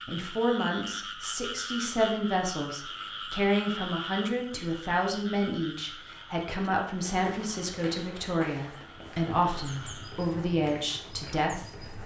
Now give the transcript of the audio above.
In 4 months 67 vessels, carrying from 100 to 1,000 men each, had come up from San Francisco to Victoria, and often over the edge to death